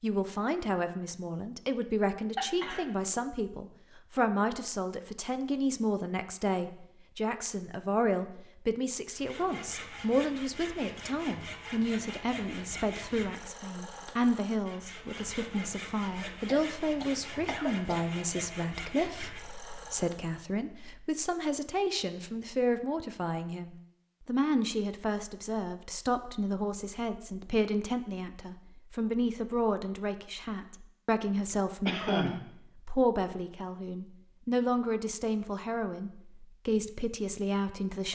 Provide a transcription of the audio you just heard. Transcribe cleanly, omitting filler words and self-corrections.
You will find, however, Miss Morland, it would be reckoned a cheap thing by some people, for I might have sold it for 10 guineas more the next day. Jackson, of Oriel, bid me 60 at once. Morland was with me at the time." The news had evidently sped through Axphain and the hills with the swiftness of fire. "Udolpho was written by Mrs. Radcliffe," said Catherine, with some hesitation from the fear of mortifying him. The man she had first observed stopped near the horses' heads and peered intently at her, from beneath a broad and rakish hat, dragging herself from the corner. Poor Beverly Calhoun, no longer a disdainful heroine, gazed piteously out into the